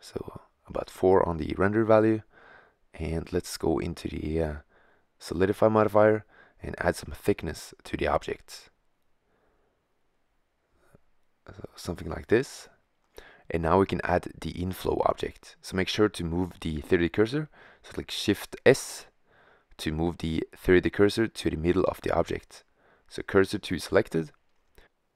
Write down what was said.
So about 4 on the render value. And let's go into the solidify modifier and add some thickness to the object. So something like this. And now we can add the inflow object. So make sure to move the 3D cursor. So click Shift S to move the 3D cursor to the middle of the object. So cursor to selected.